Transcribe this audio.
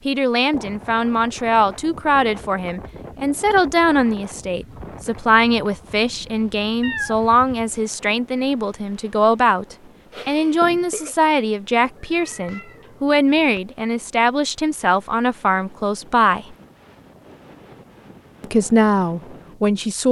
Peter Lambton found Montreal too crowded for him and settled down on the estate, supplying it with fish and game so long as his strength enabled him to go about, and enjoying the society of Jack Pearson, who had married and established himself on a farm close by. Because now, when she saw